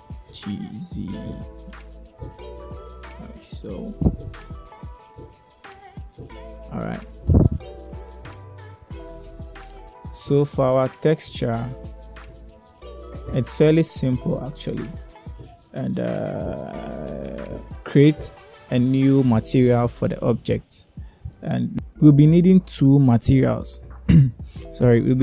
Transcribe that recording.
GZ like so. All right, so for our texture, it's fairly simple actually, and create a new material for the object, and we'll be needing two materials. Sorry, we'll be